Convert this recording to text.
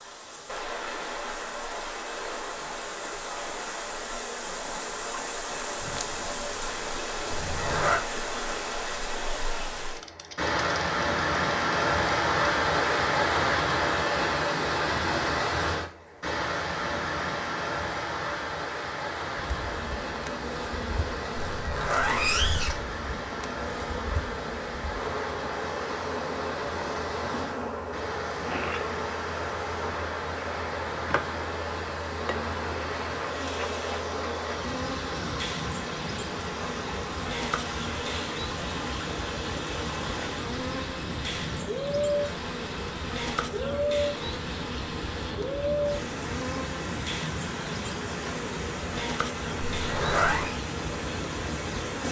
(no speech)